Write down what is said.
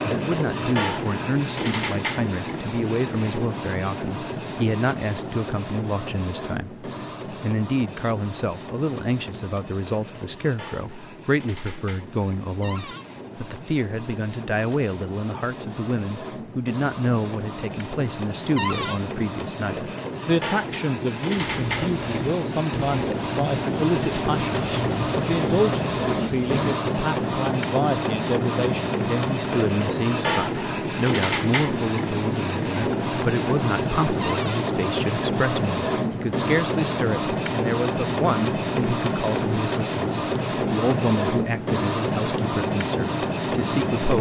It would not do for an earnest student like Heinrich to be away from his work very often. He had not asked to accompany Lottchen this time. And indeed Karl himself, a little anxious about the result of the scarecrow, greatly preferred going alone. But the fear had begun to die away a little in the hearts of the women who did not know what had taken place in the studio on the previous night. The attractions of youth and beauty will sometimes solicit passion, but the indulgence of this feeling is the path to anxiety and degradation. There he stood in the same spot, no doubt more full of bewilderment than ever. But it was not possible that his face should express more. He could scarcely stir it, and there was but one whom he could call to his assistance, the old woman who acted as his housekeeper and servant. To seek repose